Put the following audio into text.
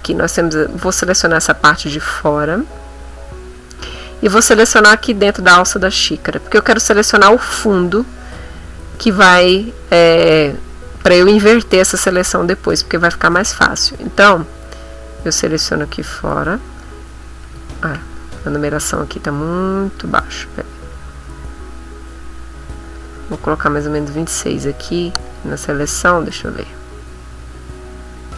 Aqui nós temos, vou selecionar essa parte de fora. E vou selecionar aqui dentro da alça da xícara, porque eu quero selecionar o fundo que vai, para eu inverter essa seleção depois, porque vai ficar mais fácil. Então, eu seleciono aqui fora. A numeração aqui tá muito baixa. Vou colocar mais ou menos 26 aqui na seleção, deixa eu ver.